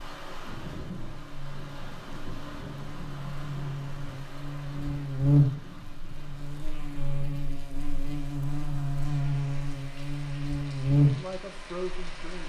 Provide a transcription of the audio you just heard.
Like a frozen dream.